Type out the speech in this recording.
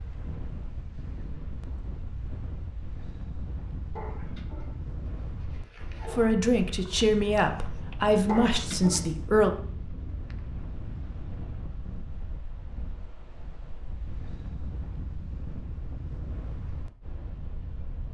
For a drink to cheer me up. I've mushed since the early...